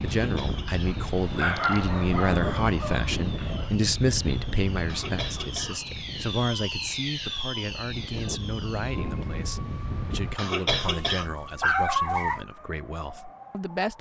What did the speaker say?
The general eyed me coldly, greeted me in rather haughty fashion, and dismissed me to pay my respects to his sister. So far as I could see, the party had already gained some notoriety in the place, which had come to look upon the general as a Russian nobleman of great wealth. The best